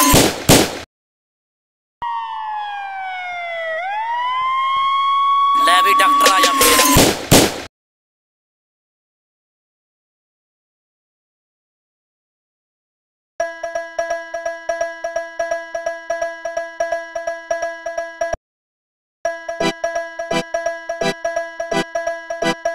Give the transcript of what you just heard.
ਲੈ ਵੀ ਡਾਕਟਰ ਆ ਜਾ ਫੇਰ।